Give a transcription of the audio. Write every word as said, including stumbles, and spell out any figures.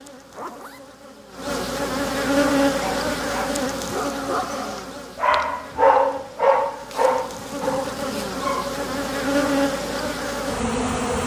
(no speech)